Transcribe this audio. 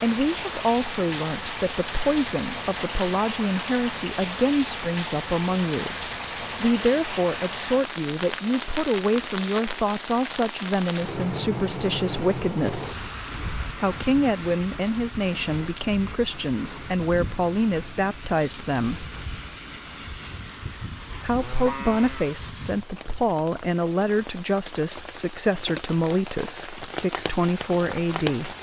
And we have also learnt that the poison of the Pelagian heresy again springs up among you. We therefore exhort you that you put away from your thoughts all such venomous and superstitious wickedness. How King Edwin and his nation became Christians, and where Paulinus baptized them. How Pope Boniface sent the Paul and a letter to Justus, successor to Mellitus, 624 AD.